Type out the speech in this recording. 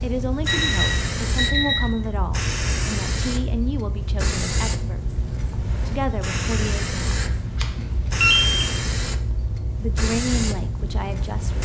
It is only to be hoped that something will come of it all, and that T and you will be chosen as experts, together with 48 Max. The Duranium Lake, which I have just